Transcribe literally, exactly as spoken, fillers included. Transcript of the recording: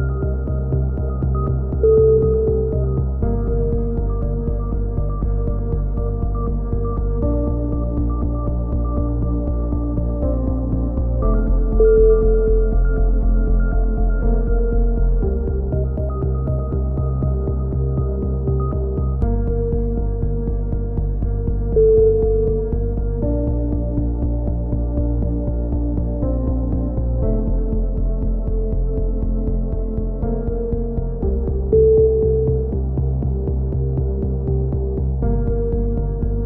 (no speech)